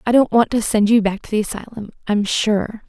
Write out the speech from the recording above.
I don't want to send you back to the asylum, I'm sure.